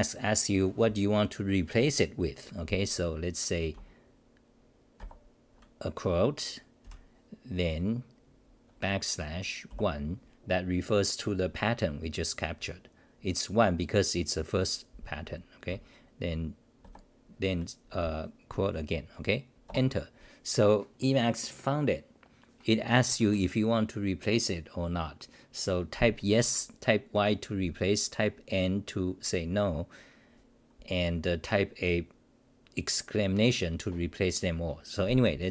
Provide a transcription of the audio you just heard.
ask you what do you want to replace it with. Okay, so let's say a quote, then \1. That refers to the pattern we just captured. It's 1 because it's the first pattern. Okay, then quote again. Okay, enter. So Emacs found it. It asks you if you want to replace it or not. So type yes, type Y to replace, type N to say no, and type a exclamation to replace them all. So anyway,